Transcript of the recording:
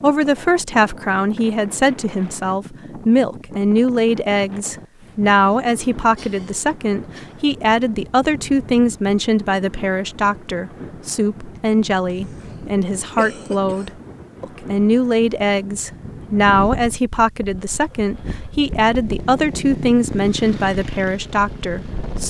Over the first half-crown he had said to himself, "Milk and new-laid eggs." Now, as he pocketed the second, he added the other 2 things mentioned by the parish doctor, soup and jelly, and his heart glowed. Milk and new-laid eggs. Now, as he pocketed the second, he added the other 2 things mentioned by the parish doctor, soup